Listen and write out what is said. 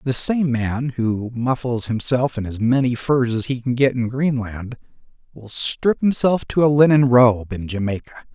The same man who muffles himself in as many furs as he can get in Greenland will strip himself to a linen robe in Jamaica.